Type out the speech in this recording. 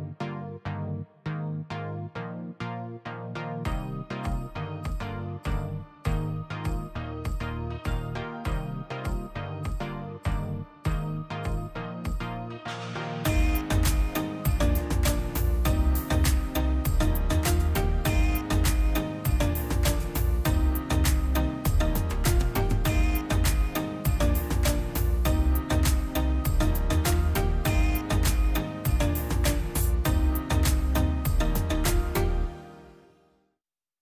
(no speech)